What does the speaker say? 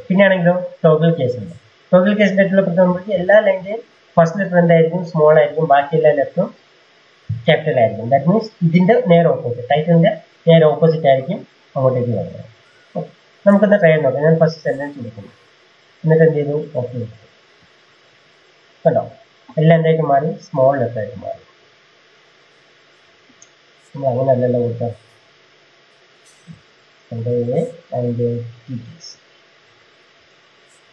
പിന്നെയാണെങ്കിലും toggle case ഉണ്ട്. Toggle കേസിൻ്റെ ആയിട്ടുള്ള പ്രത്യേകത എല്ലാ ലൈൻ്റെയും ഫസ്റ്റ് ലെറ്റർ എന്തായിരിക്കും? സ്മോൾ ആയിരിക്കും, ബാക്കി എല്ലാ ലെറ്ററും ക്യാപിറ്റൽ ആയിരിക്കും. ദാറ്റ് മീൻസ് ഇതിൻ്റെ നേരെ ഓപ്പോസിറ്റ്, ടൈറ്റിലിൻ്റെ നേരെ ഓപ്പോസിറ്റ് ആയിരിക്കും അങ്ങോട്ടേക്ക് വരുന്നത്. നമുക്കൊന്ന് ട്രൈ ചെയ്ത് നോക്കാം. ഞാൻ ഫസ്റ്റ് സെൻറ്റൻസ് കൊടുക്കുന്നു, എന്നിട്ട് എന്ത് ചെയ്തു? ഓക്കെ കണ്ടോ, എല്ലാം എന്തായിട്ട് മാറി? സ്മോൾ ലെറ്റർ ആയിട്ട് മാറി. അങ്ങനെ അല്ലല്ലോ കൊടുക്കാം.